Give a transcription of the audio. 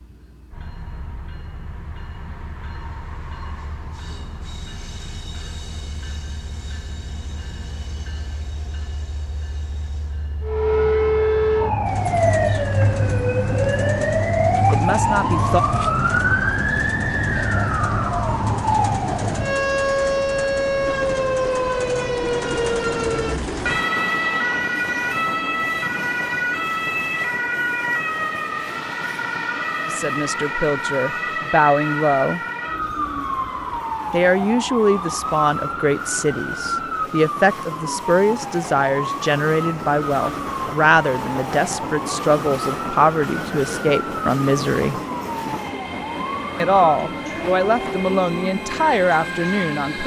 Must not be thought. Said Mr. Pilcher, bowing low. They are usually the spawn of great cities, the effect of the spurious desires generated by wealth, rather than the desperate struggles of poverty to escape from misery. At all, though I left them alone the entire afternoon on purpose.